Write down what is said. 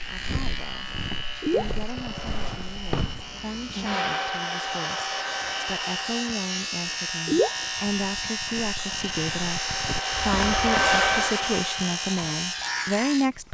Okay, well, I'm getting a ton of emails. Then shouted through his voice, but Echo alone answered him, and after 2 echoes he gave it up, trying to accept the situation of the man. Very next